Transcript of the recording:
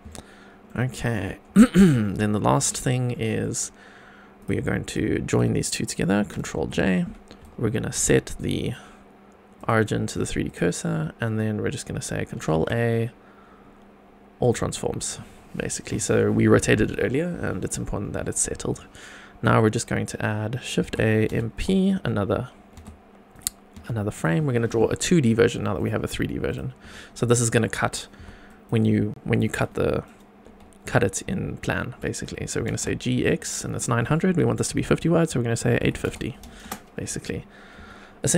Okay, then the last thing is we are going to join these two together, Control J. We're going to set the origin to the 3D cursor, and then we're just going to say Control A, all transforms, basically. So we rotated it earlier, and it's important that it's settled. Now we're just going to add Shift A, MP, another frame. We're going to draw a 2D version now that we have a 3D version. So this is going to cut when you cut it in plan, basically. So we're going to say GX, and it's 900. We want this to be 50 wide, so we're going to say 850, basically.